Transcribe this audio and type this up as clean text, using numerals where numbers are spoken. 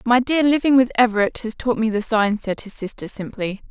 My dear, living with Everett has taught me the signs, said his sister simply.